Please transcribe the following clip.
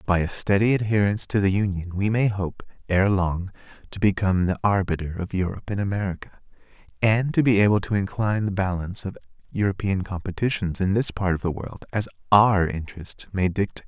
By a steady adherence to the Union, we may hope, ere long, to become the arbiter of Europe and America, and to be able to incline the balance of European competitions in this part of the world as our interests may dictate.